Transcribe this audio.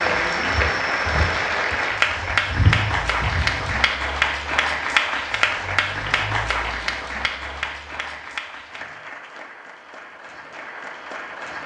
(no speech)